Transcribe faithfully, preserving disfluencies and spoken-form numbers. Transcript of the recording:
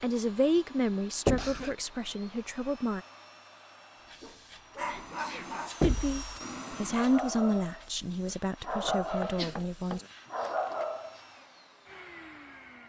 and as a vague memory struggled for expression in her troubled mind. Could it be? His hand was on the latch, and he was about to push open the door when Yvonne...